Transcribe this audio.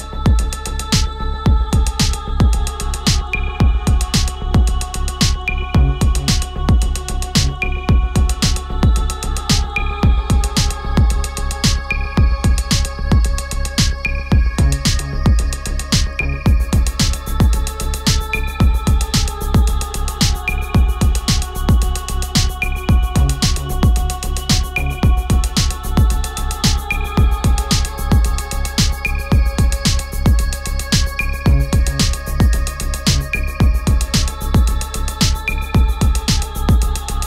(no speech)